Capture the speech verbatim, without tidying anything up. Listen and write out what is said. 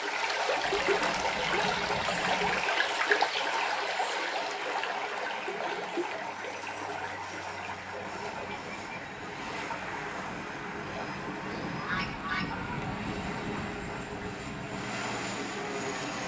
(no speech)